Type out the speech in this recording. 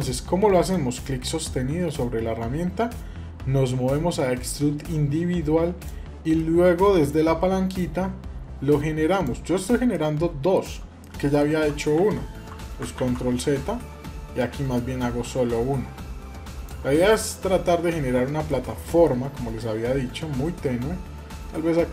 Entonces, ¿cómo lo hacemos? Clic sostenido sobre la herramienta, nos movemos a Extrude individual y luego desde la palanquita lo generamos. Yo estoy generando 2, que ya había hecho 1. Pues Control Z y aquí más bien hago solo 1. La idea es tratar de generar una plataforma, como les había dicho, muy tenue. Tal vez aquí